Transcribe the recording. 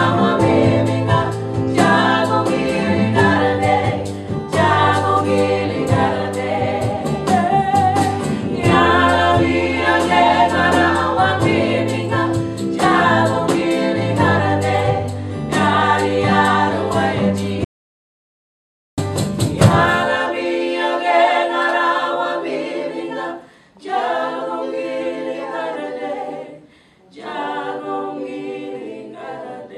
(no speech)